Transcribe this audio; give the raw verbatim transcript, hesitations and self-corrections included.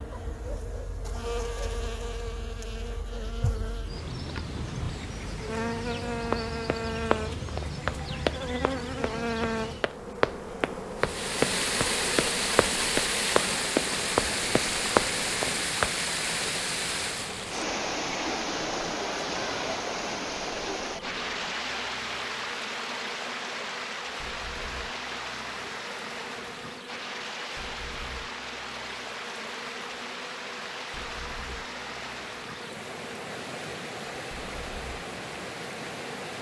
(no speech)